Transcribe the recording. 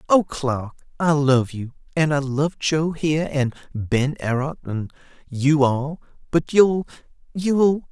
Oh, Clark, I love you, and I love Joe here and Ben Arrott and you all, but you'll